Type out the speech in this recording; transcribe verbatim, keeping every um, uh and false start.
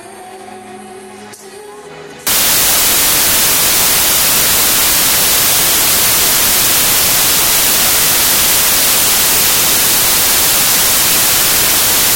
(no speech)